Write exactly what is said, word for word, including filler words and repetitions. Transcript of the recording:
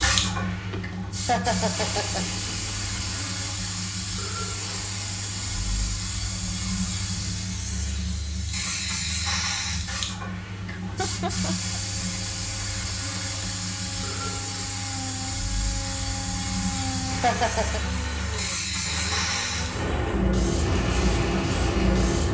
Ha ha ha ha.